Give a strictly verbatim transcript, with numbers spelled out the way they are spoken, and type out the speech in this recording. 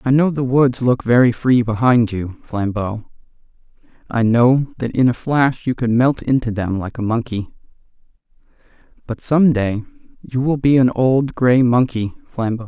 I know the woods look very free behind you, Flambeau. I know that in a flash you could melt into them like a monkey. But someday you will be an old gray monkey, Flambeau.